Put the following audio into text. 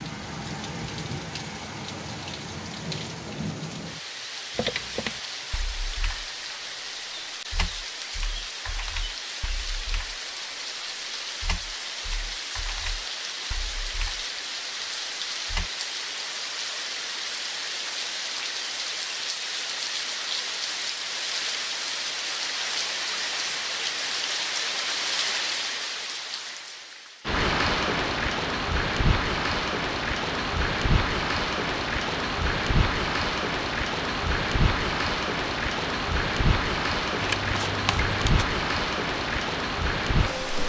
(no speech)